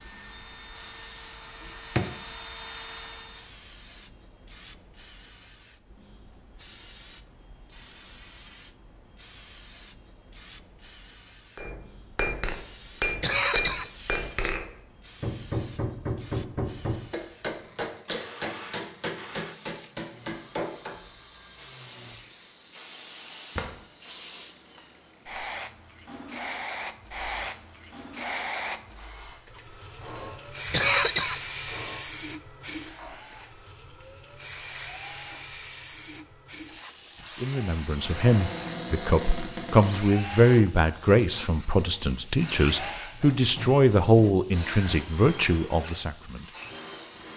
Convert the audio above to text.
In remembrance of him, the cup comes with very bad grace from Protestant teachers who destroy the whole intrinsic virtue of the sacrament.